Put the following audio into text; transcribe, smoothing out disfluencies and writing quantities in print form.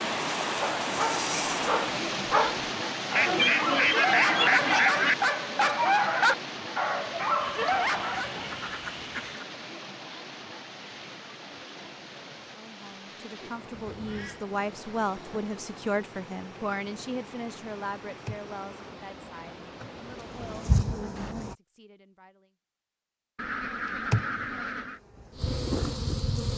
To the comfortable ease the wife's wealth would have secured for him. Born, and she had finished her elaborate farewells at the bedside. Little Hill succeeded in bridling.